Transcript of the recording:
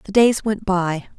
The days went by.